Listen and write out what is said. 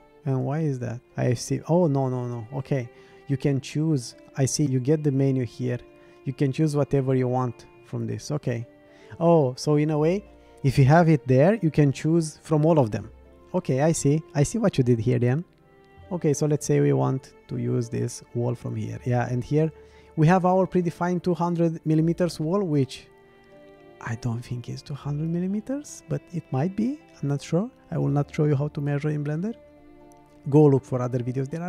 And why is that? I see. Oh, no. Okay. You can choose. I see you get the menu here. You can choose whatever you want from this. Okay. Oh, so in a way, if you have it there, you can choose from all of them. Okay, I see. I see what you did here then. Okay, so let's say we want to use this wall from here. Yeah, and here we have our predefined 200 millimeters wall, which I don't think is 200 millimeters, but it might be. I'm not sure. I will not show you how to measure in Blender. Go look for other videos. There are